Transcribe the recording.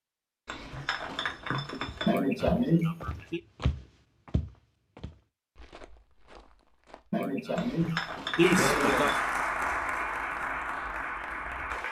Please.